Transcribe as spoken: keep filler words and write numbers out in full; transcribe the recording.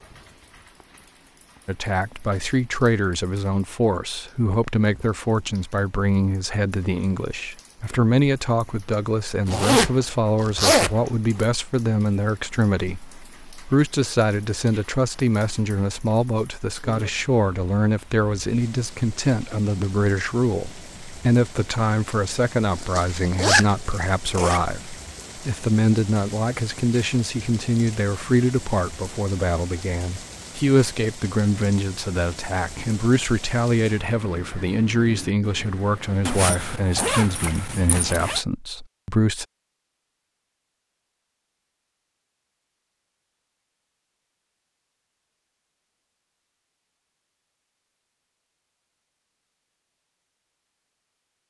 Attacked by three traitors of his own force, who hoped to make their fortunes by bringing his head to the English. After many a talk with Douglas and the rest of his followers as to what would be best for them in their extremity, Bruce decided to send a trusty messenger in a small boat to the Scottish shore to learn if there was any discontent under the British rule, and if the time for a second uprising had not perhaps arrived. If the men did not like his conditions, he continued, they were free to depart before the battle began. Hugh escaped the grim vengeance of that attack, and Bruce retaliated heavily for the injuries the English had worked on his wife and his kinsmen in his absence. Bruce